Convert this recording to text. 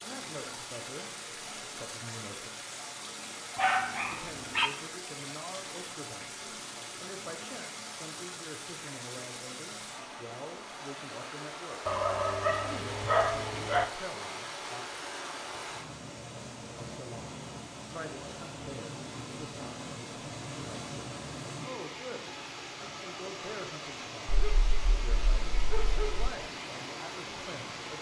Look, Pepper. Pepper's new notebook. Depends. Visit the Menard Osterbank. And if by chance something you're assisting in the landlady, well, we can watch them at work. Try to cut there. Oh, good. Go there or something. Why?